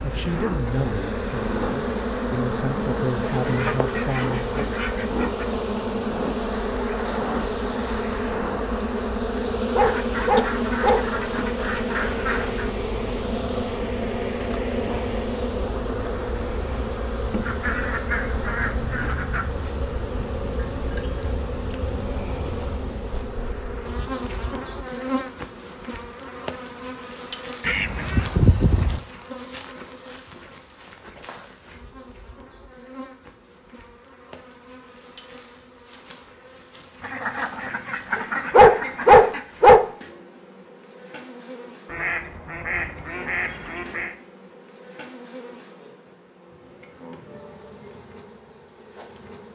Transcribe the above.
if she didn't know it in the sense of her having helped sign